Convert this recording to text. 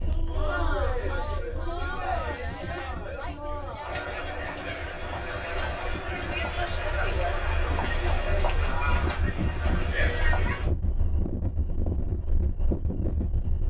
(no speech)